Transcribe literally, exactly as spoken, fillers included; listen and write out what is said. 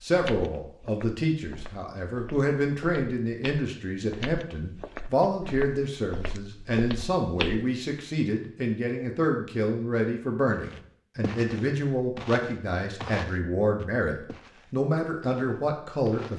Several of the teachers, however, who had been trained in the industries at Hampton, volunteered their services, and in some way we succeeded in getting a third kiln ready for burning. An individual recognized and reward merit, no matter under what color of